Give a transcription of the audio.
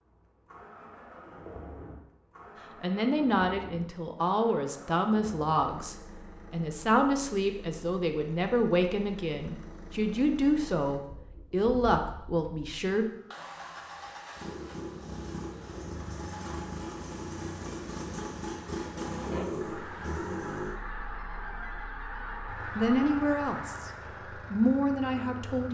And then they nodded until all were as dumb as logs, and as sound asleep as though they would never waken again. Should you do so, ill luck will be sure. Than anywhere else, more than I have told